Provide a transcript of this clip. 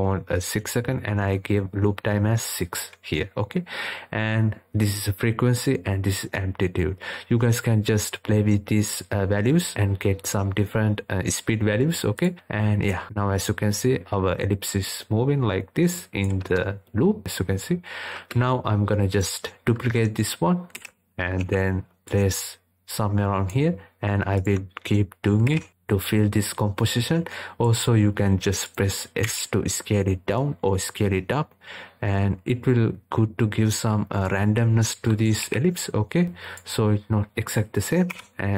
on 6 seconds, and I gave loop time as 6 here. Okay, and this is a frequency and this is amplitude. You guys can just play with these values and get some different speed values. Okay, and yeah, now as you can see, our ellipse is moving like this in the loop, as you can see. Now I'm gonna just duplicate this one and then place somewhere around here, and I will keep doing it to fill this composition. Also, you can just press S to scale it down or scale it up, and it will good to give some randomness to this ellipse. Okay, so it's not exact the same. And